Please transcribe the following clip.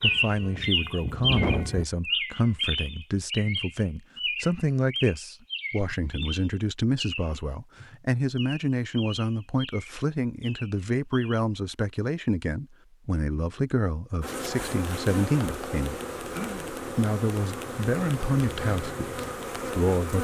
But finally she would grow calm and say some comforting, disdainful thing, something like this. Washington was introduced to Mrs. Boswell, and his imagination was on the point of flitting into the vapory realms of speculation again, when a lovely girl of 16 or 17 came in. Now there was Baron Poniatowski, Lord